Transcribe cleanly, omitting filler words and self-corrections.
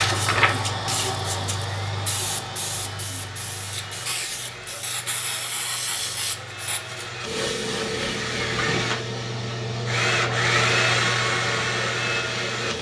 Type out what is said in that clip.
(no speech)